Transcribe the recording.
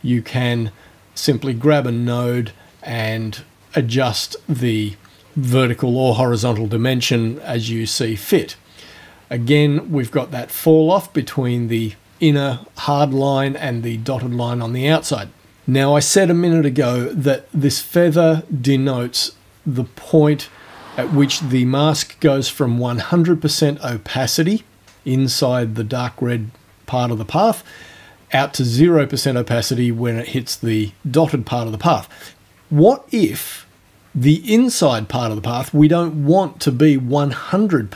you can simply grab a node and adjust the vertical or horizontal dimension as you see fit. Again, we've got that fall off between the inner hard line and the dotted line on the outside. Now, I said a minute ago that this feather denotes the point at which the mask goes from 100% opacity inside the dark red part of the path out to 0% opacity when it hits the dotted part of the path. What if the inside part of the path we don't want to be 100%